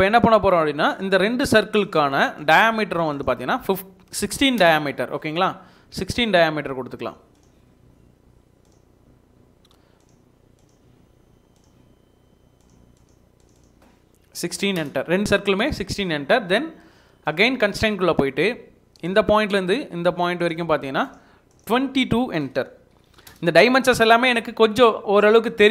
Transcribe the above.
இப்போ என்ன பண்ண போகிறோம் அப்படின்னா இந்த 2 சர்க்கிளுக்கான டயாமீட்டரும் வந்து பார்த்தீங்கன்னா 16 டயாமீட்டர். ஓகேங்களா, 16 டயாமீட்டர் கொடுத்துக்கலாம். என்டர். 2 சர்க்கிளுமே 16 என்டர். தென் அகைன் கன்ஸ்ட்ரெயின்குள்ளே போயிட்டு இந்த பாயிண்ட்லேருந்து இந்த பாயிண்ட் வரைக்கும் பார்த்தீங்கன்னா 22 என்டர். இந்த டைமென்ஷன்ஸ் எல்லாமே எனக்கு கொஞ்சம் ஓரளவுக்கு